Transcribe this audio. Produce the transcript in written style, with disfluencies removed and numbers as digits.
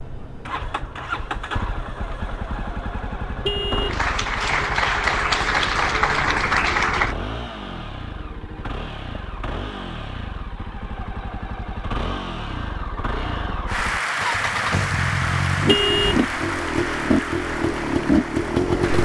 (no speech)